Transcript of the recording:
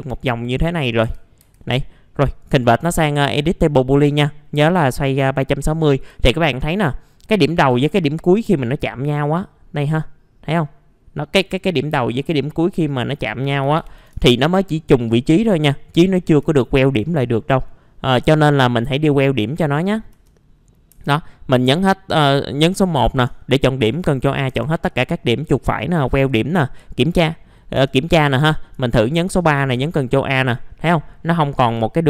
một dòng như thế này rồi. Đấy. Rồi, convert nó sang edit table boolean nha. Nhớ là xoay 360 thì các bạn thấy nè, cái điểm đầu với cái điểm cuối khi mà nó chạm nhau á, đây ha. Thấy không? Nó cái điểm đầu với cái điểm cuối khi mà nó chạm nhau á thì nó mới chỉ trùng vị trí thôi nha, chứ nó chưa có được queo điểm lại được đâu. Cho nên là mình hãy đi queo điểm cho nó nhé. Đó, mình nhấn hết nhấn số 1 nè để chọn điểm, Ctrl A chọn hết tất cả các điểm, chuột phải nè, queo điểm nè, kiểm tra nè ha. Mình thử nhấn số 3 này, nhấn Ctrl A nè, thấy không? Nó không còn một cái